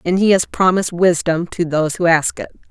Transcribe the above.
and he has promised wisdom to those who ask it.